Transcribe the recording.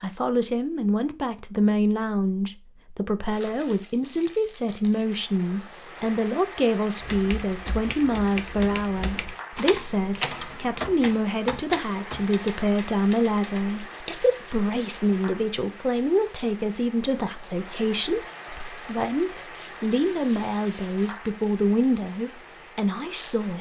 I followed him and went back to the main lounge. The propeller was instantly set in motion, and the log gave our speed as 20 miles per hour. This said, Captain Nemo headed to the hatch and disappeared down the ladder. Is this brazen individual claiming he'll take us even to that location? Then, leaned on my elbows before the window, and I saw